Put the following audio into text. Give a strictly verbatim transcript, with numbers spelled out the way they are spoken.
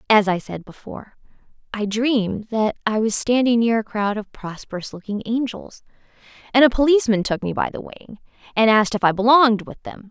As I said before, I dreamed that I was standing near a crowd of prosperous-looking angels, and a policeman took me by the wing and asked if I belonged with them.